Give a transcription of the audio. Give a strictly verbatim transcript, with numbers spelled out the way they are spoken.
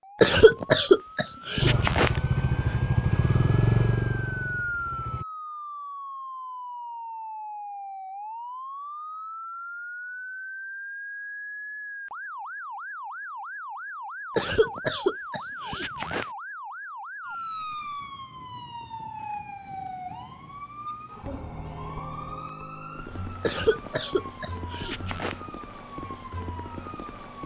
(no speech)